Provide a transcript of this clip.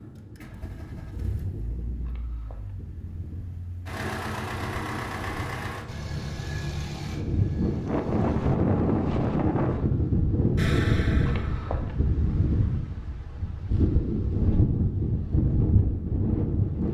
(no speech)